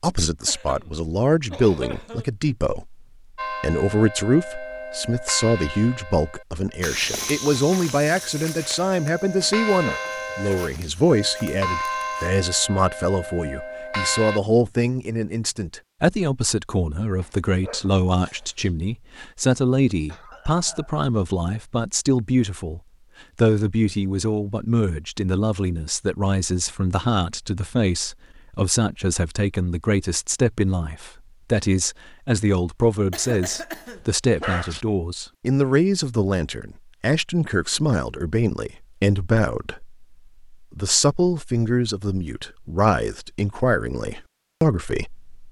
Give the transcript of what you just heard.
Opposite the spot was a large building like a depot, and over its roof, Smith saw the huge bulk of an airship. It was only by accident that Syme happened to see one. Lowering his voice, he added, "There's a smart fellow for you. He saw the whole thing in an instant." At the opposite corner of the great low-arched chimney sat a lady, past the prime of life but still beautiful, though the beauty was all but merged in the loveliness that rises from the heart to the face of such as have taken the greatest step in life. That is, as the old proverb says, the step out of doors. In the rays of the lantern, Ashton-Kirk smiled urbanely and bowed. The supple fingers of the mute writhed inquiringly. Photography